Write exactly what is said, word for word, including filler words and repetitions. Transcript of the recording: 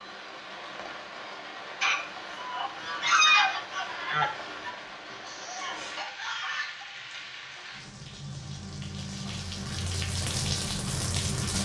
(no speech)